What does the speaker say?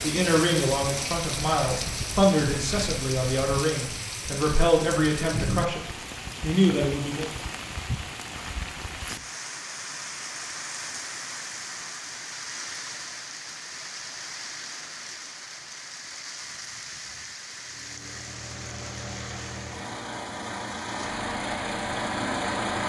The inner ring along its front of mile thundered incessantly on the outer ring, and repelled every attempt to crush it. We knew that it would be good.